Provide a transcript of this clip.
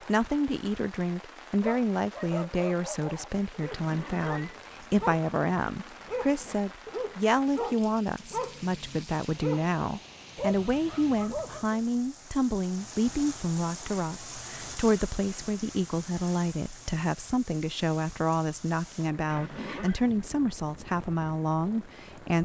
nothing to eat or drink, and very likely a day or so to spend here till I'm found, if I ever am." Chris said, "Yell if you want us," much good that would do now, and away he went, climbing, tumbling, leaping from rock to rock, toward the place where the eagle had alighted, to have something to show after all this knocking about and turning somersaults half a mile long, and